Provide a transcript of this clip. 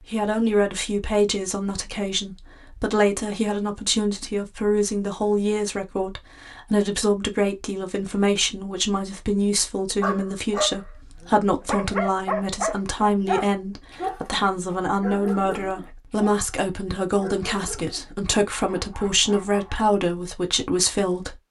He had only read a few pages on that occasion, but later he had an opportunity of perusing the whole year's record, and had absorbed a great deal of information which might have been useful to him in the future, had not Thornton Lyne met his untimely end at the hands of an unknown murderer. La Masque opened her golden casket and took from it a portion of red powder with which it was filled.